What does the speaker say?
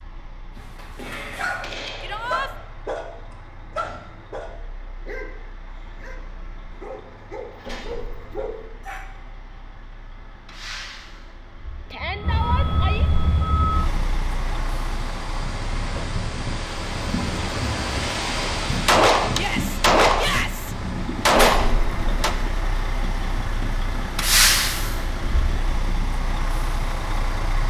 Get off!